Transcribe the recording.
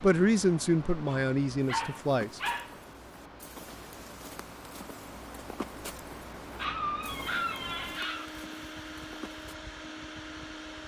but reason soon put my uneasiness to flight.